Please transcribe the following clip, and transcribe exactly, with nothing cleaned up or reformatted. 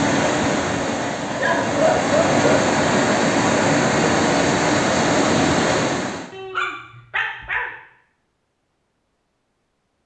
(no speech)